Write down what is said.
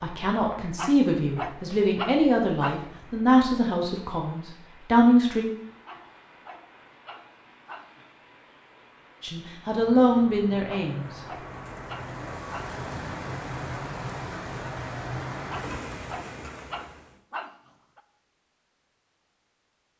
I cannot conceive of you as living any other life than that of the House of Commons, Downing Street had alone been their aims.